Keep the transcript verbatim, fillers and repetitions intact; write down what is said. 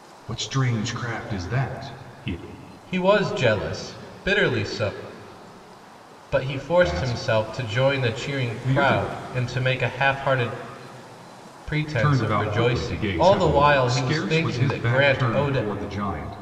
What strange craft is that? He, he was jealous, bitterly so. But he forced himself to join the cheering crowd and to make a half-hearted pretense of rejoicing. All the while he was thinking that Grant owed